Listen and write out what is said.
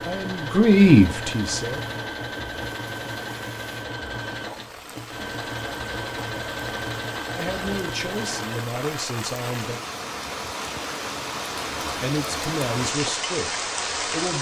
I am grieved, he said. I have no choice in the matter since I am back, and its commands were strict. It will